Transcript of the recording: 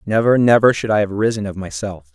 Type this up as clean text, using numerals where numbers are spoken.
Never, never should I have risen of myself.